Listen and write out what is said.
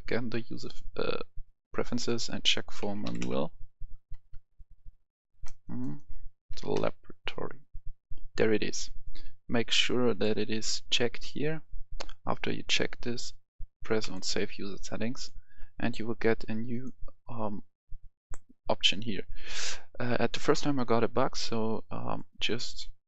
again the user preferences and check for manual. The laboratory. There it is. Make sure that it is checked here. After you check this, press on Save User Settings, and you will get a new option here. At the first time I got a bug, so just